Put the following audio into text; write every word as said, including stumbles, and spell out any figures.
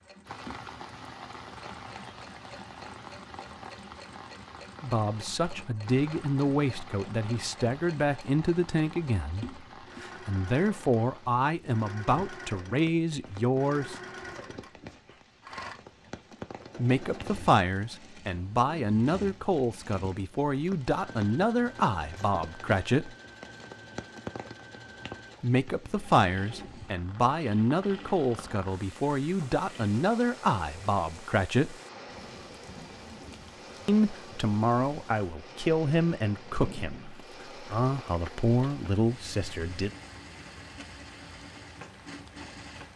Bob such a dig in the waistcoat that he staggered back into the tank again, and therefore I am about to raise yours, make up the fires, and buy another coal scuttle before you dot another I, Bob Cratchit. Make up the fires, and buy another coal scuttle before you dot another I, Bob Cratchit. Tomorrow I will kill him and cook him. Ah, how the poor little sister did.